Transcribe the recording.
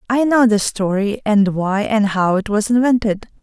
I know the story and why and how it was invented.